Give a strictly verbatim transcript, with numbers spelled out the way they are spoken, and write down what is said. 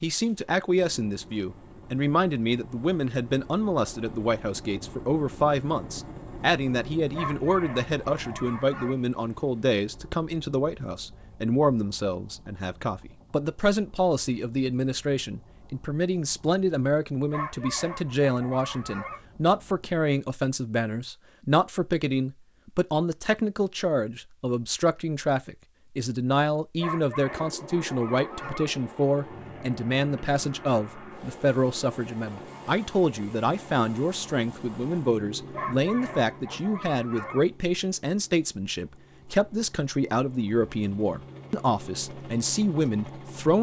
He seemed to acquiesce in this view, and reminded me that the women had been unmolested at the White House gates for over five months, adding that he had even ordered the head usher to invite the women on cold days to come into the White House and warm themselves and have coffee. But the present policy of the administration, in permitting splendid American women to be sent to jail in Washington, not for carrying offensive banners, not for picketing, but on the technical charge of obstructing traffic, is a denial even of their constitutional right to petition for and demand the passage of the federal suffrage amendment. I told you that I found your strength with women voters lay in the fact that you had, with great patience and statesmanship, kept this country out of the European war. In office and see women thrown